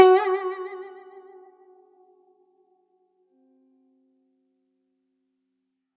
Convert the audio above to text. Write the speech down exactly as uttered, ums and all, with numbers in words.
(no speech)